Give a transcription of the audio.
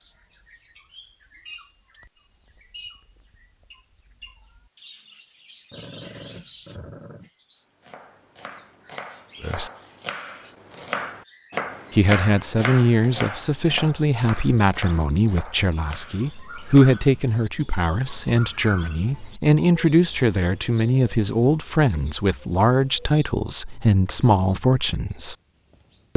He had had 7 years of sufficiently happy matrimony with Czerlaski, who had taken her to Paris and Germany, and introduced her there to many of his old friends with large titles and small fortunes.